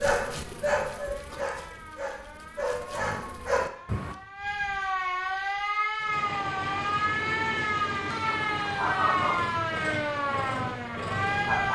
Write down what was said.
(no speech)